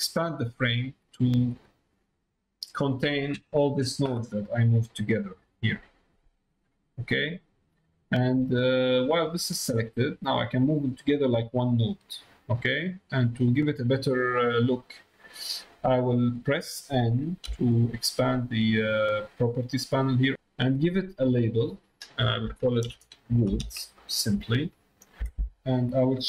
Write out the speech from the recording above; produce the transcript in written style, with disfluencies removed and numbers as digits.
expand the frame to contain all these nodes that I moved together here. Okay, and while this is selected, now I can move them together like one node. Okay, and to give it a better look, I will press N to expand the properties panel here and give it a label, and I will call it woods simply, and I will